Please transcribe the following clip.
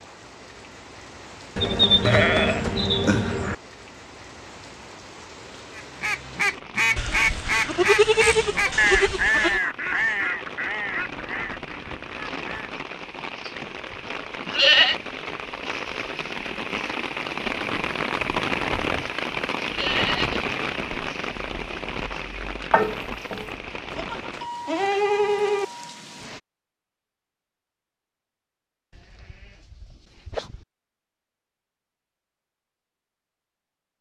(no speech)